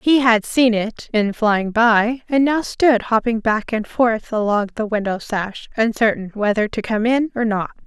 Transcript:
He had seen it in flying by, and now stood hopping back and forth along the window sash, uncertain whether to come in or not.